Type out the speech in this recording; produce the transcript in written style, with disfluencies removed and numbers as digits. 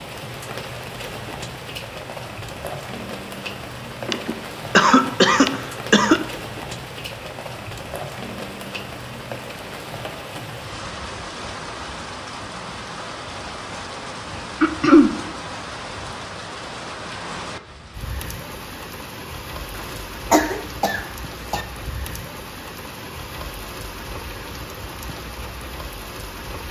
(no speech)